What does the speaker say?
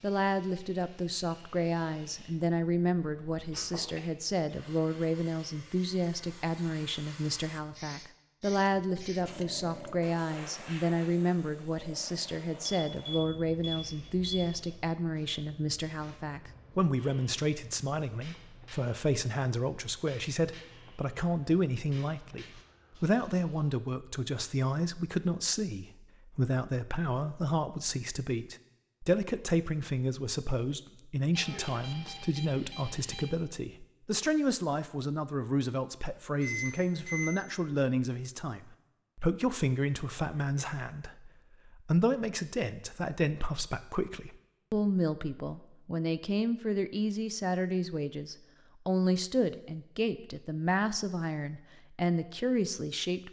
The lad lifted up those soft grey eyes, and then I remembered what his sister had said of Lord Ravenel's enthusiastic admiration of Mr. Halifax. The lad lifted up those soft grey eyes, and then I remembered what his sister had said of Lord Ravenel's enthusiastic admiration of Mr. Halifax. When we remonstrated smilingly, for her face and hands are ultra square, she said, "But I can't do anything lightly. Without their wonder work to adjust the eyes, we could not see. Without their power, the heart would cease to beat." Delicate tapering fingers were supposed, in ancient times, to denote artistic ability. The strenuous life was another of Roosevelt's pet phrases and came from the natural learnings of his time. Poke your finger into a fat man's hand, and though it makes a dent, that dent puffs back quickly. Mill people, when they came for their easy Saturday's wages, only stood and gaped at the mass of iron and the curiously shaped